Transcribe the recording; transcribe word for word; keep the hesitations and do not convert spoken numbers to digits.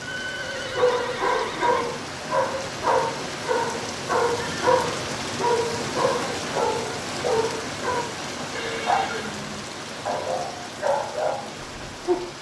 (no speech)